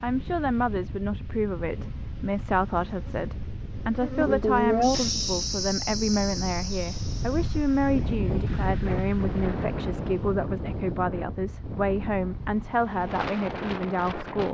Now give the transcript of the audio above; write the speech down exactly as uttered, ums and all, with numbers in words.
"I'm sure their mothers would not approve of it," Miss Southard had said, "and I feel that I am responsible for them every moment they are here." "I wish you were Mary June," declared Miriam with an infectious giggle that was echoed by the others, "way home, and tell her that they have evened our score."